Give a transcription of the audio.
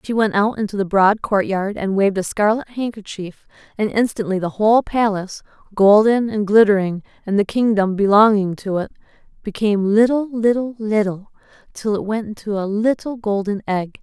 She went out into the broad courtyard and waved a scarlet handkerchief, and instantly the whole palace, golden and glittering, and the kingdom belonging to it, became little, till it went into a little golden egg.